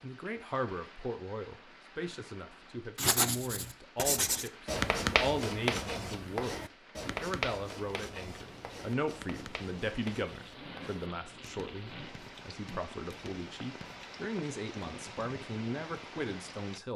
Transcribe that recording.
In the great harbor of Port Royal, spacious enough to have given mooring to all the ships of all the nations of the world, the Arabella rode at anchor. "A note for you from the Deputy Governor," said the master shortly, as he proffered a holy cheek. During these 8 months, Barbicane never quitted Stones Hill.